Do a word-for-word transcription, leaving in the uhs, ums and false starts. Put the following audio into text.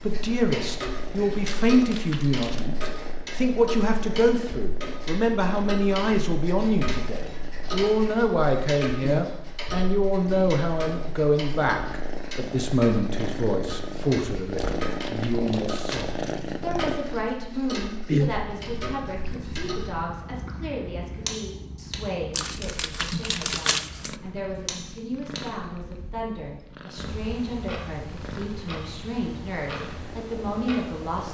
But dearest, you will be faint if you do not eat. Think what you have to go through. Remember how many eyes will be on you today. You all know why I came here, and you all know how I'm going back. At this moment his voice faltered a little, and he almost sobbed. There was a bright moon, so that Mistress Pepper could see the dogs as clearly as could be, swaying just as the ship had done, and there was a continuous sound as of thunder, a strange undercurrent that seemed to move strange nerves, like the moaning of the lost